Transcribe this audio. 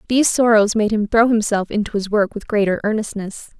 These sorrows made him throw himself into his work with greater earnestness.